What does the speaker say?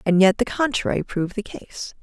and yet the contrary proved the case.